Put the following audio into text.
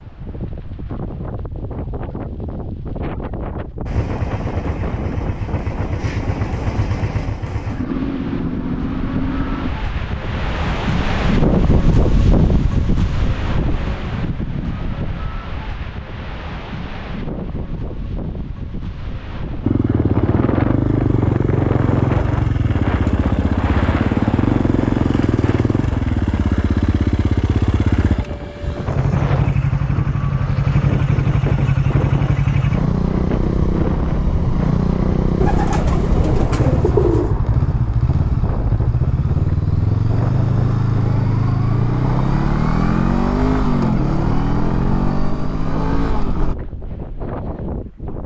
(no speech)